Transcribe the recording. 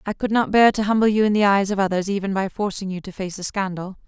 I could not bear to humble you in the eyes of others even by forcing you to face a scandal.